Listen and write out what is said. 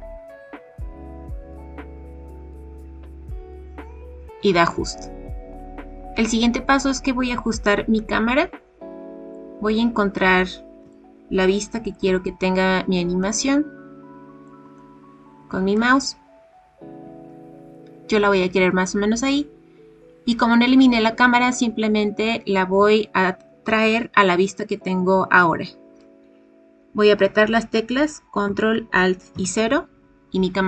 y da ajuste. El siguiente paso es que voy a ajustar mi cámara. Voy a encontrar la vista que quiero que tenga mi animación con mi mouse. Yo la voy a querer más o menos ahí. Y como no eliminé la cámara, simplemente la voy a traer a la vista que tengo ahora. Voy a apretar las teclas Control, Alt y 0 y mi cámara